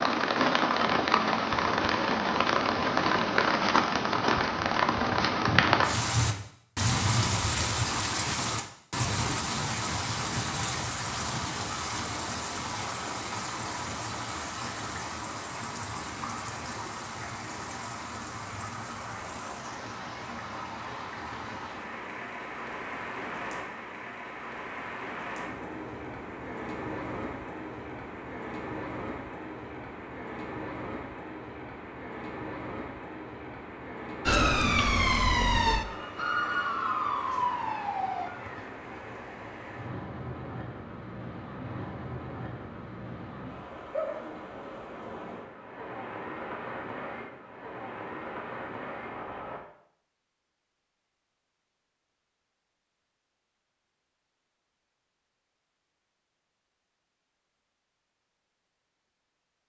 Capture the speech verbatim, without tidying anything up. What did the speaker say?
(no speech)